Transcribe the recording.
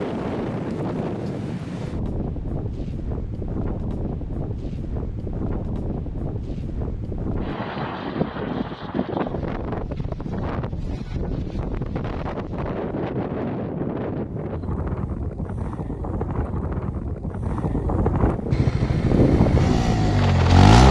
(no speech)